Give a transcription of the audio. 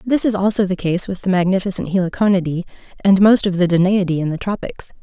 This is also the case with the magnificent Heliconidae and most of the Danaidae in the tropics.